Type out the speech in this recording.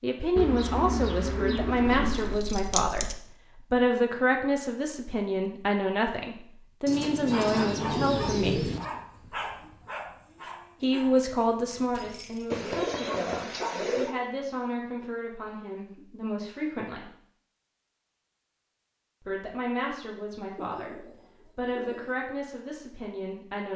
The opinion was also whispered that my master was my father, but of the correctness of this opinion I know nothing. The means of knowing was withheld from me. He who was called the smartest and most trusted, who had this honor conferred upon him the most frequently, that my master was my father, but of the correctness of this opinion I know